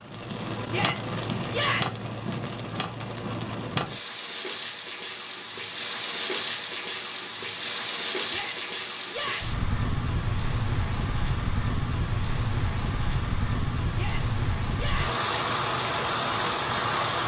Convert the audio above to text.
Yes! Yes! Yes! Yes! Yes! Yes!